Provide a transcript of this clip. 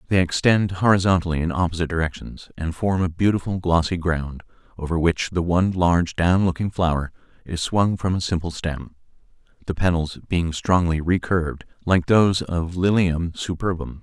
They extend horizontally in opposite directions and form a beautiful glossy ground over which the one large down-looking flower is swung from a simple stem, the petals being strongly recurved like those of Lilium superbum.